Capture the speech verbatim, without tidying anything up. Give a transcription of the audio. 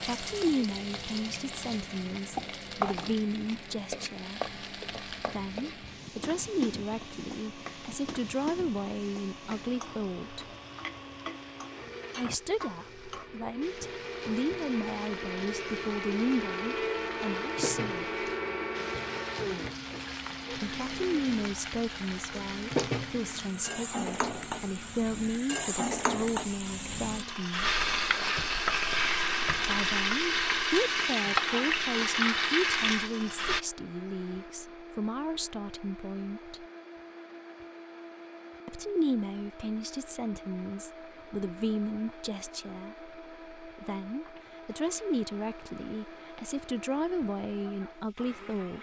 Captain Nemo finished his sentence with a vehement gesture. Then, addressing me directly, as if to drive away an ugly thought, I stood up, went, leaned on my elbows before the window, and I said, and Captain Nemo spoke in this way, he was transfigured, and he filled me with extraordinary excitement. By then, we had fared four thousand eight hundred sixty leagues from our starting point. Captain Nemo finished his sentence with a vehement gesture. Then, addressing me directly, as if to drive away an ugly thought,